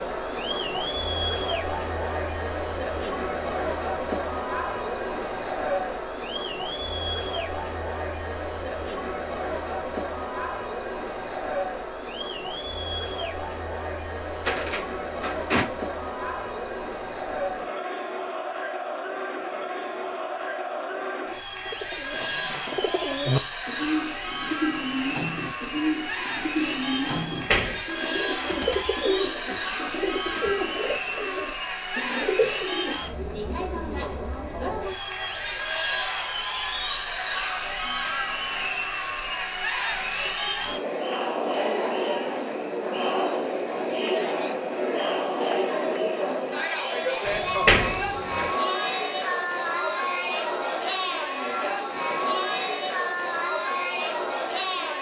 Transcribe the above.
(no speech)